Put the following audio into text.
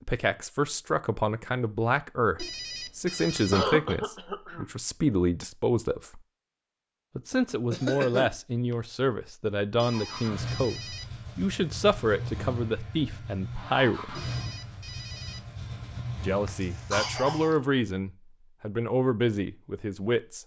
pickaxe first struck upon a kind of black earth, 6 inches in thickness, which was speedily disposed of. But since it was more or less in your service that I donned the king's coat, you should suffer it to cover the thief and pirate." Jealousy, that troubler of reason, had been over busy with his wits